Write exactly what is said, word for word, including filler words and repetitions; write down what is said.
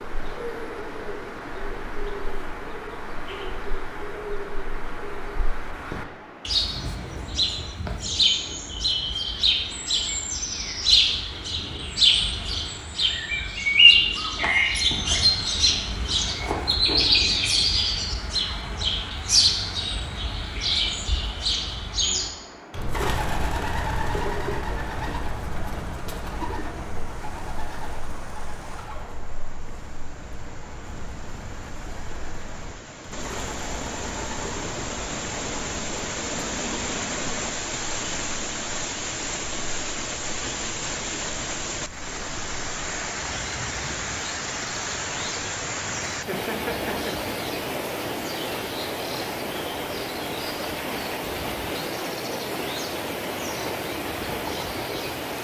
(no speech)